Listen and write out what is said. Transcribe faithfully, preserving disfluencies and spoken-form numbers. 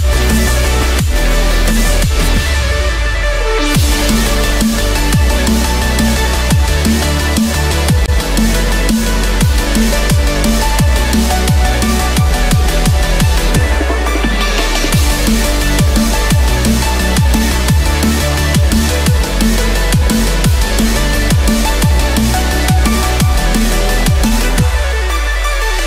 (no speech)